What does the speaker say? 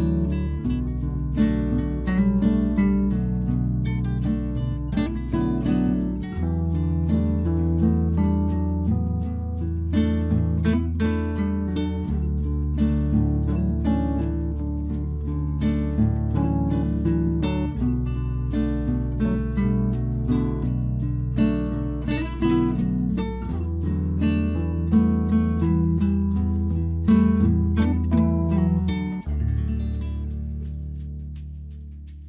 (no speech)